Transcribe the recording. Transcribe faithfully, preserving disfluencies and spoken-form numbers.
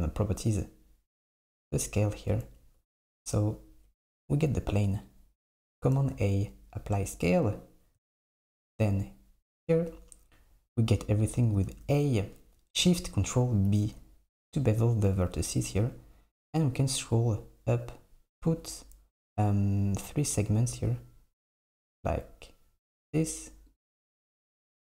properties the scale here. So we get the plane. Command A, apply scale. Then here we get everything with A. Shift Control B to bevel the vertices here, and we can scroll up, put um, three segments here, like this,